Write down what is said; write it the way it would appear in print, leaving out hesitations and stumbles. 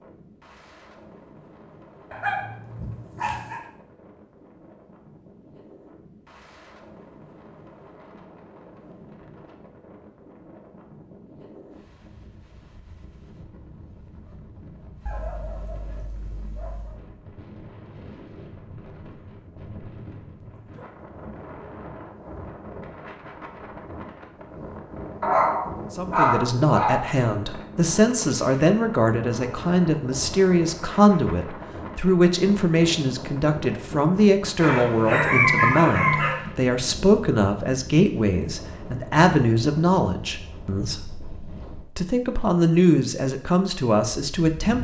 Something that is not at hand. The senses are then regarded as a kind of mysterious conduit through which information is conducted from the external world into the mind. They are spoken of as gateways and avenues of knowledge. To think upon the news as it comes to us is to attempt